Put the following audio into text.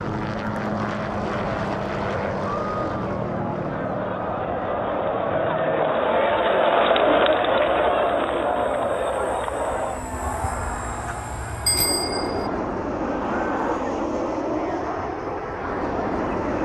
(no speech)